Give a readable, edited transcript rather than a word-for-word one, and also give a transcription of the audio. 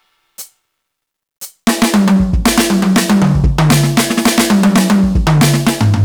(no speech)